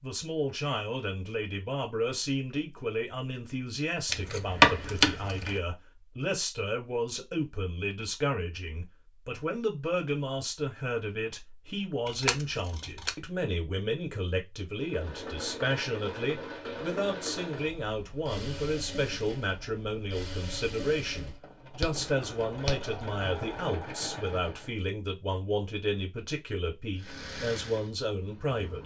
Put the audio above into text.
The small child and Lady Barbara seemed equally unenthusiastic about the pretty idea; Lester was openly discouraging, but when the Burgomaster heard of it he was enchanted. Many women collectively and dispassionately, without singling out one for especial matrimonial consideration, just as one might admire the Alps without feeling that one wanted any particular peak as one's own private